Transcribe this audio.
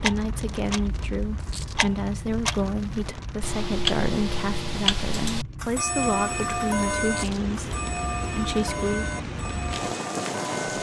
The knights again withdrew, and as they were going, he took the second dart and cast it after them. Placed the rock between her two hands, and she screamed.